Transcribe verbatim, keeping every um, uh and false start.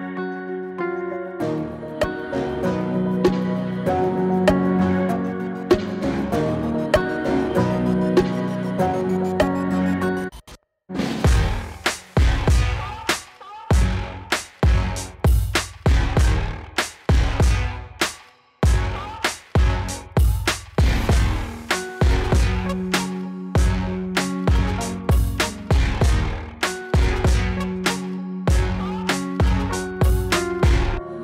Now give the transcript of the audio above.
(no speech)